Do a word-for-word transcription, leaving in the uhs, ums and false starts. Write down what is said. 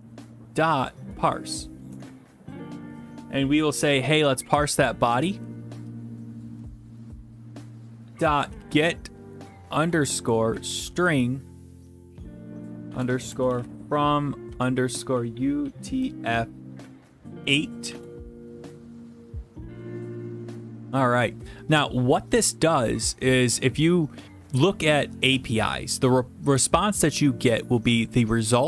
dot parse. And we will say, hey, let's parse that body. Dot get underscore string underscore from underscore U T F eight. All right. Now, what this does is if you look at A P Is, the re- response that you get will be the result